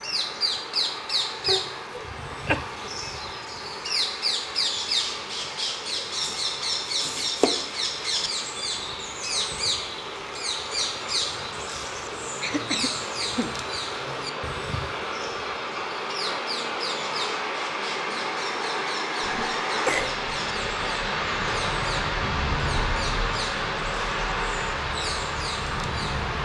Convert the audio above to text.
(no speech)